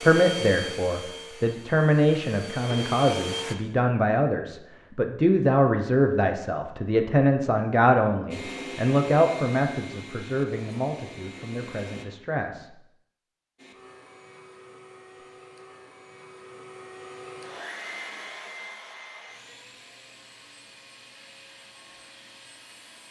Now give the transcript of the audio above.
Permit, therefore, the determination of common causes to be done by others, but do thou reserve thyself to the attendance on God only, and look out for methods of preserving the multitude from their present distress.